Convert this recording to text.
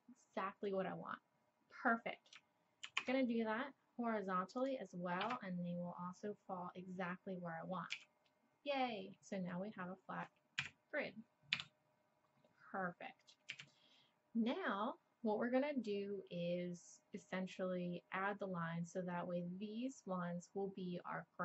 exactly what I want. Perfect. I'm going to do that horizontally as well, and they will also fall exactly where I want. Yay! So now we have a flat grid. Perfect. Now, what we're going to do is essentially add the lines so that way these ones will be our